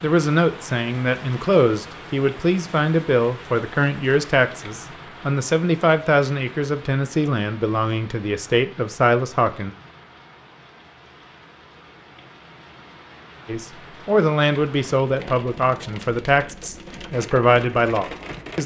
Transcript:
There was a note saying that enclosed he would please find a bill for the current year's taxes on the 75,000 acres of Tennessee land belonging to the estate of Silas Hawkins, or the land would be sold at public auction for the taxes as provided by law.